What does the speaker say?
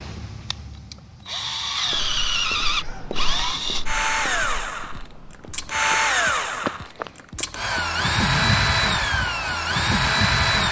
(no speech)